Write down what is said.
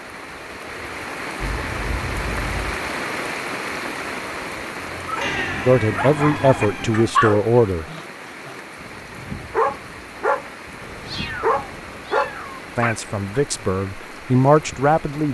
Bert had every effort to restore order. Advance from Vicksburg, he marched rapidly